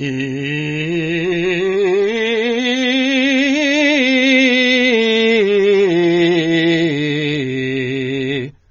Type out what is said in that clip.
(no speech)